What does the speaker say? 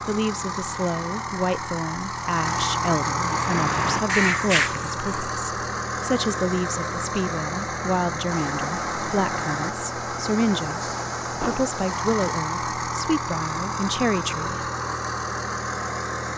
The leaves of the sloe, whitethorn, ash, elder, and some others have been employed for this purpose, such as the leaves of the speedwell, wild germander, black currants, syringa, purple-spiked willow herb, sweetbriar, and cherry tree.